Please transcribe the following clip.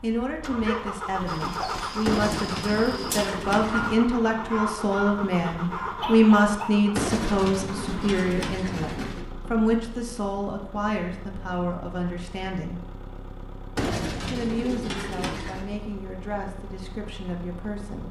In order to make this evident, we must observe that above the intellectual soul of man, we must needs suppose superior intellect, from which the soul acquires the power of understanding. You can amuse yourself by making your dress the description of your person.